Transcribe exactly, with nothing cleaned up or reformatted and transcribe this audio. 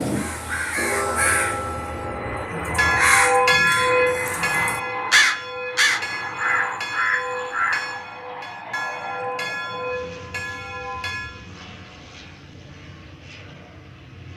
(no speech)